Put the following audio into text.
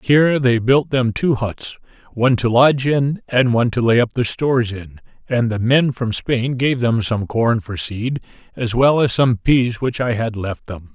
Here they built them 2 huts, one to lodge in and one to lay up their stores in, and the men from Spain gave them some corn for seed, as well as some peas which I had left them.